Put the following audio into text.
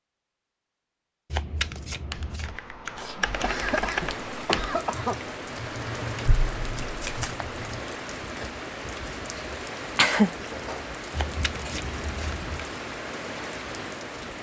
(no speech)